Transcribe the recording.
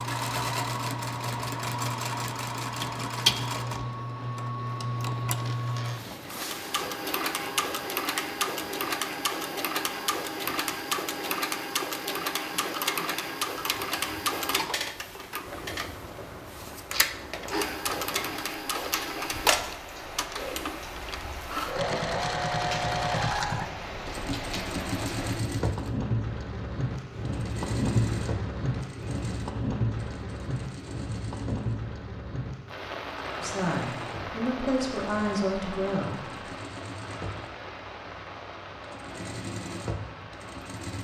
In the place where eyes ought to grow.